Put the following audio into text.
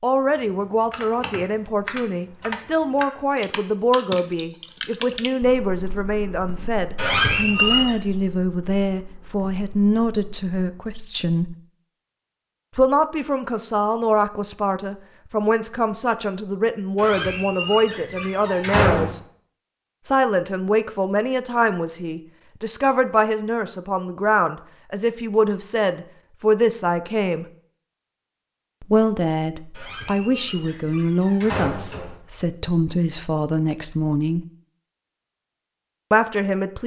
Already were Gualterotti and Importuni, and still more quiet would the Borgo be, if with new neighbours it remained unfed. I'm glad you live over there, for I had nodded to her question. 'Twill not be from Casal nor Aquasparta, from whence come such unto the written word that one avoids it and the other narrows. Silent and wakeful many a time was he, discovered by his nurse upon the ground, as if he would have said, "For this I came." "Well, Dad, I wish you were going along with us," said Tom to his father next morning. After him it pleased